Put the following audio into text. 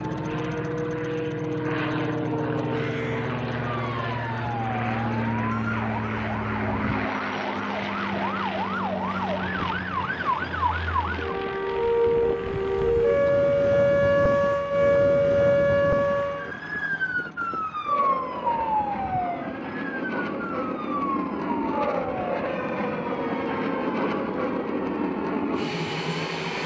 (no speech)